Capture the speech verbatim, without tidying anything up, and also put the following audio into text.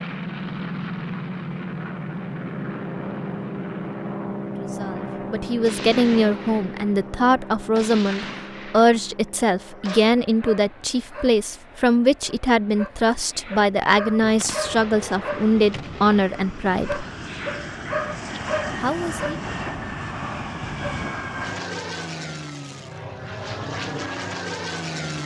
But he was getting near home, and the thought of Rosamond urged itself again into that chief place from which it had been thrust by the agonized struggles of wounded honor and pride. How was he?